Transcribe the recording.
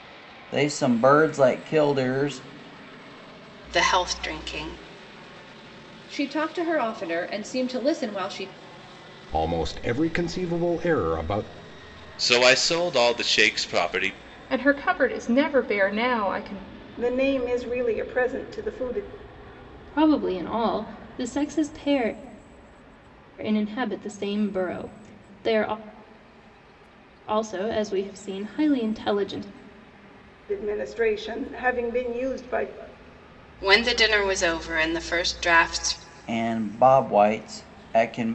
They some birds like killdeers. The health drinking. She talked to her oftener and seemed to listen while she... Almost every conceivable error about... So I sold all the Shakes property. And her cupboard is never bare now, I can... The name is really a present to the food. Probably in all, the sexes pair and inhabit the same burrow. They are also, as we have seen, highly intelligent. Administration having been used by... When the dinner was over and the first drafts... And Bob White's at